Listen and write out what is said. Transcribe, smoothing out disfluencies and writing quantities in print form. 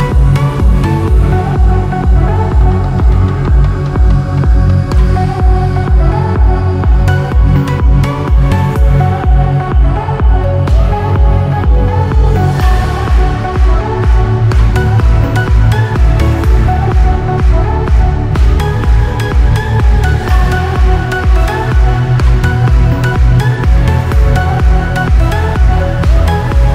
(no speech)